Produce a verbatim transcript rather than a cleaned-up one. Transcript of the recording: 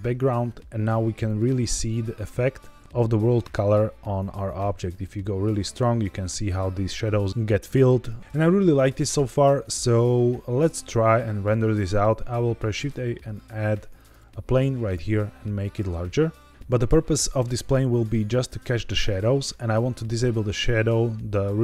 background, and now we can really see the effect of the world color on our object. If you go really strong, you can see how these shadows get filled, and I really like this so far. So let's try and render this out. I will press Shift A and add a plane right here and make it larger. But the purpose of this plane will be just to catch the shadows, and I want to disable the shadow, the